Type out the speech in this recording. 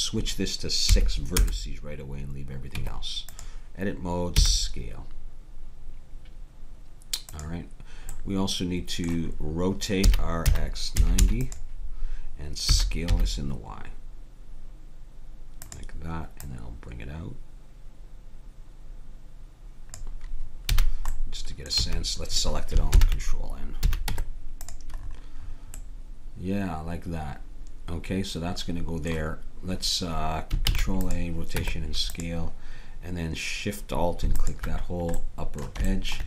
switch this to 6 vertices right away and leave everything else. Edit mode, scale. All right. We also need to rotate our X 90 and scale this in the Y. Like that, and then I'll bring it out. Just to get a sense, let's select it all and Control N. Yeah, like that. Okay, so that's going to go there. Let's Control A, rotation and scale, and then Shift Alt and click that whole upper edge.